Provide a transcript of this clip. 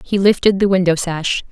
He lifted the window sash.